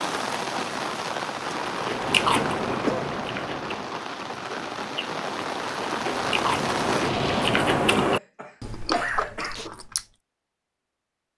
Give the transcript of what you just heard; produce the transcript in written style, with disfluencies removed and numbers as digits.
(no speech)